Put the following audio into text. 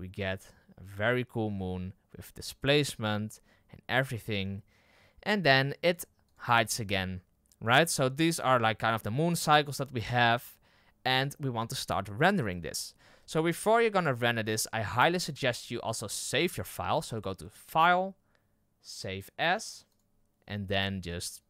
we get a very cool moon with displacement and everything. And then it hides again, right? So these are like kind of the moon cycles that we have, and we want to start rendering this. So before you're gonna render this, I highly suggest you also save your file. So go to File, Save As, and then just